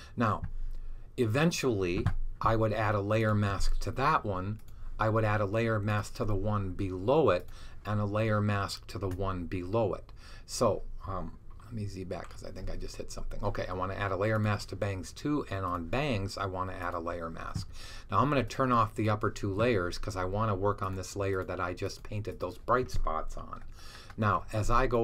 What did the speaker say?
Now, eventually, I would add a layer mask to that one. I would add a layer mask to the one below it, and a layer mask to the one below it. So let me Z back because I think I just hit something. Okay, I want to add a layer mask to bangs 2, and on bangs I want to add a layer mask. Now I'm going to turn off the upper 2 layers because I want to work on this layer that I just painted those bright spots on. Now as I go